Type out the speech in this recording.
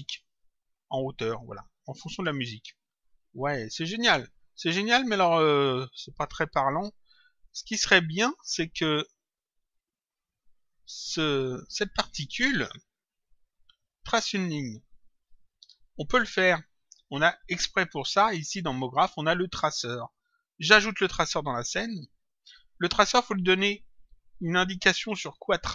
en hauteur, voilà, en fonction de la musique. Ouais, c'est génial, mais alors c'est pas très parlant. Ce qui serait bien, c'est que cette particule trace une ligne. On peut le faire. On a exprès pour ça, ici dans MoGraph, on a le traceur. J'ajoute le traceur dans la scène. Le traceur, il faut lui donner une indication sur quoi tracer.